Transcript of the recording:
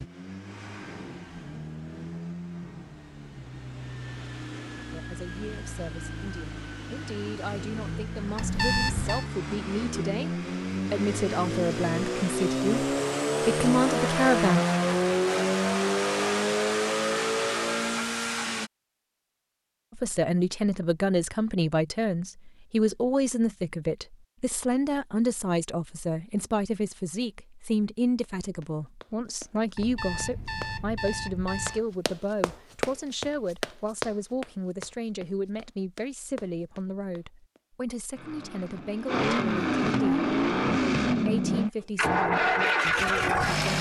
As a year of service in India. Indeed, I do not think the masterhood himself would beat me today, admitted Arthur Bland conceitedly. It commanded the caravan. Officer and lieutenant of a gunner's company by turns, he was always in the thick of it. This slender, undersized officer, in spite of his physique, seemed indefatigable. Once, like you, gossip, I boasted of my skill with the bow. 'Twas in Sherwood, whilst I was walking with a stranger who had met me very civilly upon the road. Went as second lieutenant of Bengal Artillery, 1857.